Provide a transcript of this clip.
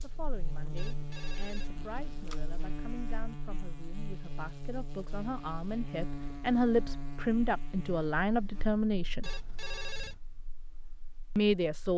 the following Monday, Anne surprised Marilla by coming down from her room with her basket of books on her arm and hip and her lips primmed up into a line of determination. May their souls